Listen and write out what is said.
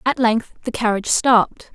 At length the carriage stopped.